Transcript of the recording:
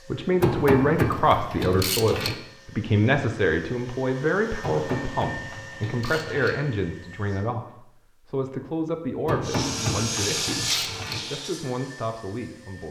which made its way right across the outer soil. It became necessary to employ very powerful pumps and compressed air engines to drain it off, so as to close up the orifice once it issues, just as one stops a leak from